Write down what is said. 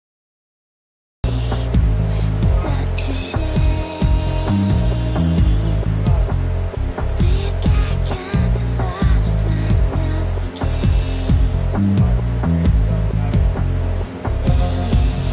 (no speech)